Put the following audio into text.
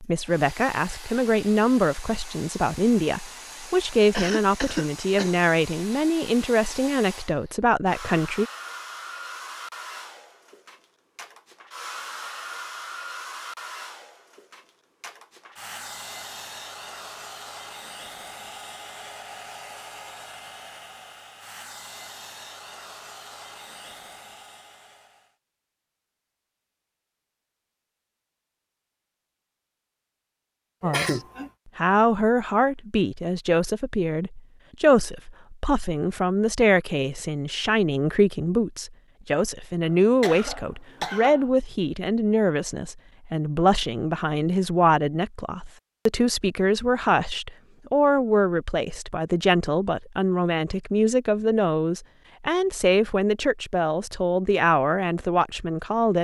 Miss Rebecca asked him a great number of questions about India, which gave him an opportunity of narrating many interesting anecdotes about that country. How her heart beat as Joseph appeared. Joseph, puffing from the staircase in shining, creaking boots. Joseph in a new waistcoat, red with heat and nervousness, and blushing behind his wadded neckcloth. The two speakers were hushed, or were replaced by the gentle but unromantic music of the nose, and save when the church bells tolled the hour and the watchman called it,